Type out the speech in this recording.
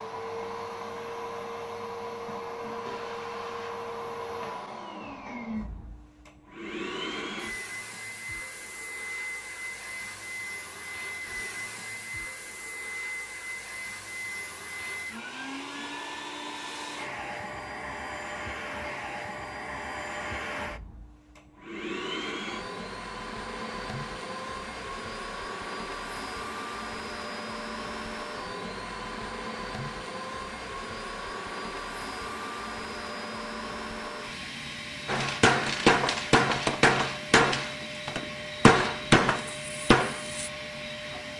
(no speech)